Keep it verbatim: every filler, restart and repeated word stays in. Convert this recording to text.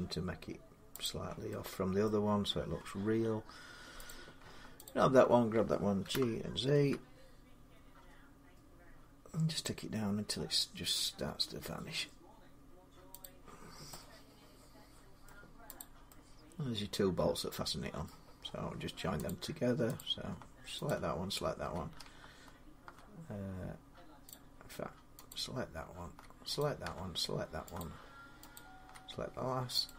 to make it slightly off from the other one so it looks real. Grab that one, grab that one, G and Z, and just take it down until it just starts to vanish. And there's your two bolts that fasten it on, so I'll just join them together. So select that one, select that one, uh, in fact select that one, select that one, select that one, select the last,